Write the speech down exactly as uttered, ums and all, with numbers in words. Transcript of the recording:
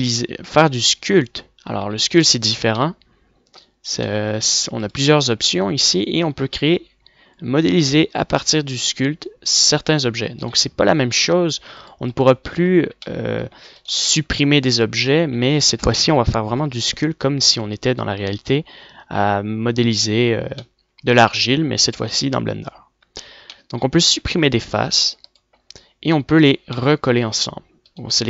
faire du sculpt. Alors le sculpt c'est différent. On a plusieurs options ici et on peut créer, modéliser à partir du sculpt certains objets. Donc c'est pas la même chose. On ne pourra plus euh, supprimer des objets, mais cette fois-ci on va faire vraiment du sculpt comme si on était dans la réalité à modéliser euh, de l'argile, mais cette fois-ci dans Blender. Donc on peut supprimer des faces et on peut les recoller ensemble. On sélectionne